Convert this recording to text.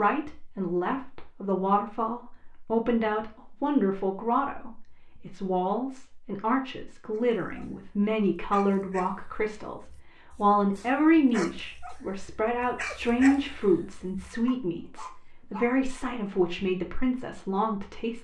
right and left of the waterfall opened out a wonderful grotto, its walls and arches glittering with many-colored rock crystals, while in every niche were spread out strange fruits and sweetmeats, the very sight of which made the princess long to taste